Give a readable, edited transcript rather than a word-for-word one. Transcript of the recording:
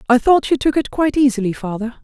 I thought you took it quite easily, Father.